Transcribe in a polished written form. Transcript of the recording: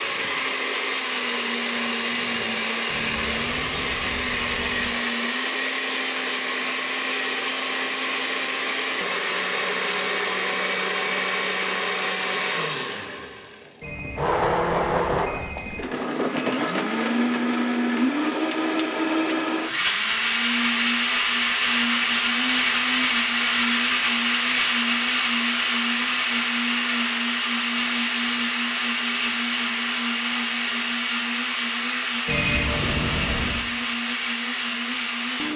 (no speech)